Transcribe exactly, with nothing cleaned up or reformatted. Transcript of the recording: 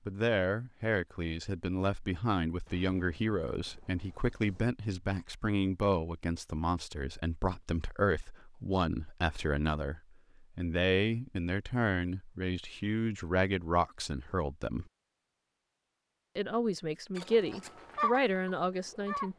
But there, Heracles had been left behind with the younger heroes, and he quickly bent his back-springing bow against the monsters and brought them to earth, one after another. And they, in their turn, raised huge, ragged rocks and hurled them. It always makes me giddy. A writer in August nineteen